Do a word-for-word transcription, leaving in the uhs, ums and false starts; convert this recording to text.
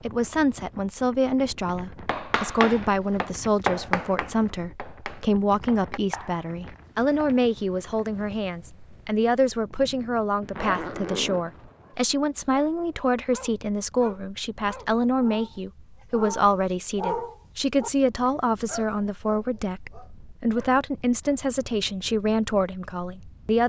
It was sunset when Sylvia and Estralla, escorted by one of the soldiers from Fort Sumter, came walking up East Battery. Eleanor Mayhew was holding her hands, and the others were pushing her along the path to the shore. As she went smilingly toward her seat in the schoolroom, she passed Eleanor Mayhew, who was already seated. She could see a tall officer on the forward deck, and without an instant's hesitation she ran toward him, calling. The